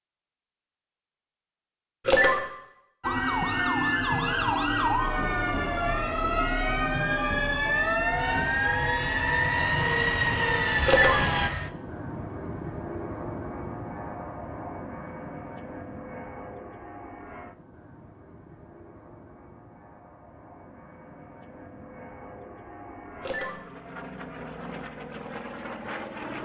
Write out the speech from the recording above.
(no speech)